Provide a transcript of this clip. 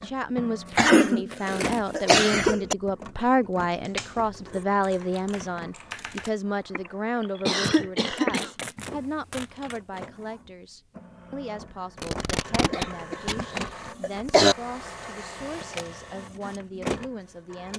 Chapman was proud when he found out that we intended to go up Paraguay and across into the valley of the Amazon, because much of the ground over which we were to pass had not been covered by collectors. As as possible to the head of navigation, thence cross to the sources of one of the affluents of the Amazon.